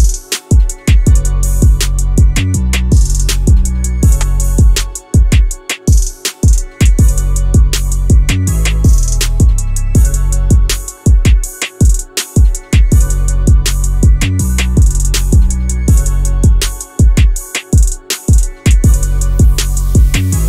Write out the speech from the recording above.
(no speech)